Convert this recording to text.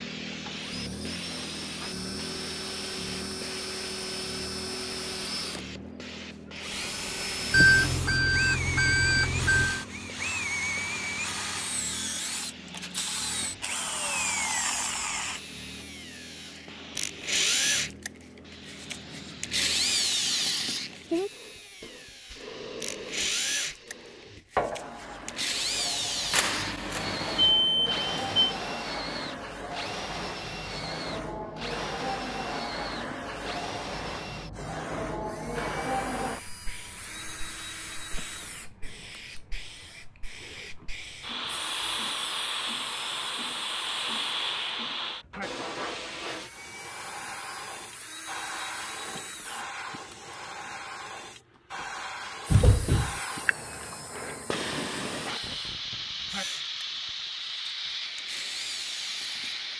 (no speech)